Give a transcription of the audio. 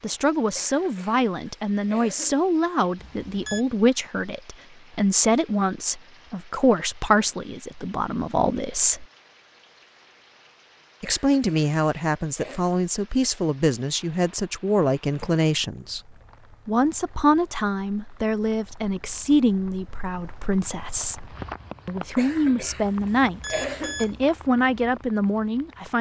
The struggle was so violent and the noise so loud that the old witch heard it, and said at once, "Of course, Parsley is at the bottom of all this." Explain to me how it happens that following so peaceful a business you had such warlike inclinations. Once upon a time, there lived an exceedingly proud princess, with whom you must spend the night. And if, when I get up in the morning, I find